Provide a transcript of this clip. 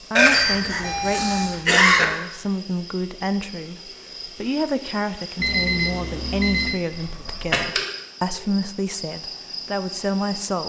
I am acquainted with a great number of men, Joe, some of them good and true, but you have a character containing more than any 3 of them put together. Blasphemously said, that would sell my soul